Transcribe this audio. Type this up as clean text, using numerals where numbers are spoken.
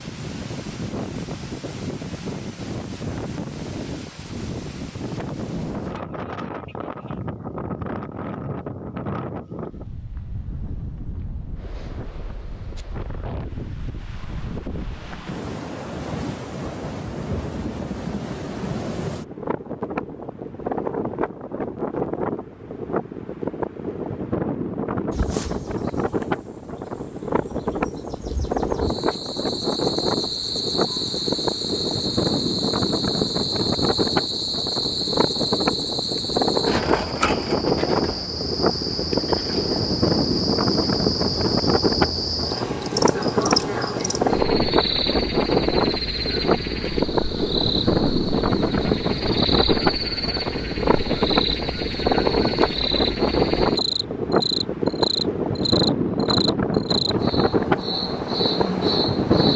(no speech)